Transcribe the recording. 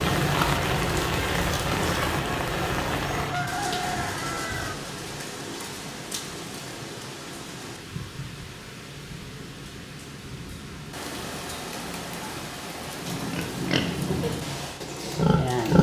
Ayan.